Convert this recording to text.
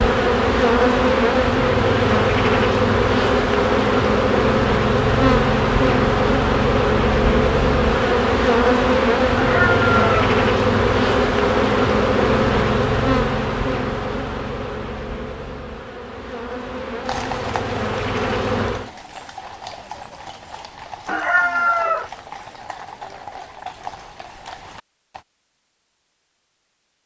(no speech)